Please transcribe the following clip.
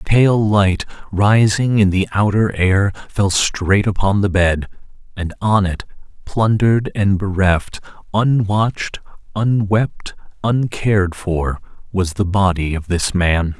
Pale light rising in the outer air fell straight upon the bed, and on it, plundered and bereft, unwatched, unwept, uncared for, was the body of this man.